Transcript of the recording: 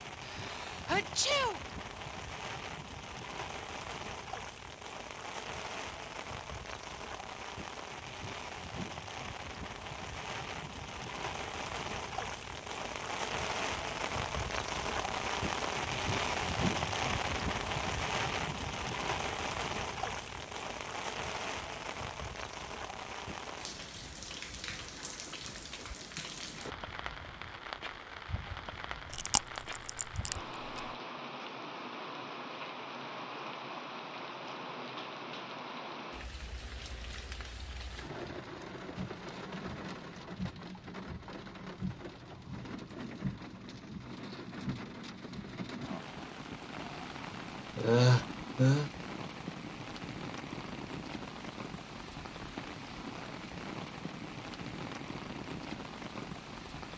Achoo!